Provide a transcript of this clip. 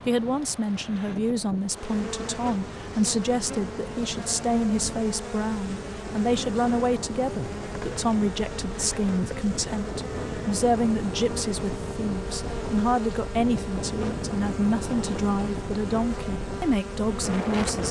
He had once mentioned her views on this point to Tom and suggested that he should stain his face brown and they should run away together, but Tom rejected the scheme with contempt, observing that gypsies were thieves and hardly got anything to eat and had nothing to drive but a donkey. They make dogs and horses